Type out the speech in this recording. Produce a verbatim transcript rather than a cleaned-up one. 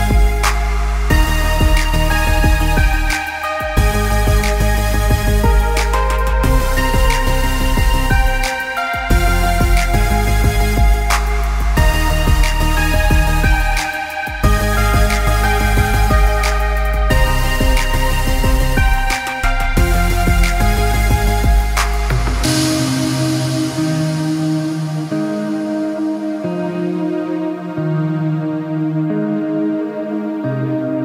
(no speech)